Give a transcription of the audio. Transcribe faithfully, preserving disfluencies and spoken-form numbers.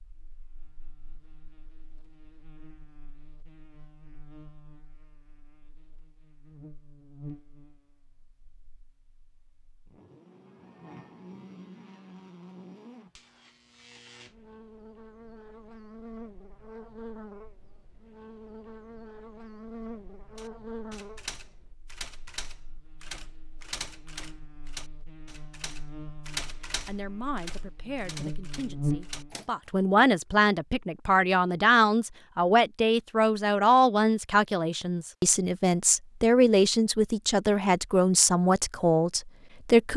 And their minds are prepared for the contingency. But when one has planned a picnic party on the Downs, a wet day throws out all one's calculations. Recent events, their relations with each other had grown somewhat cold. There could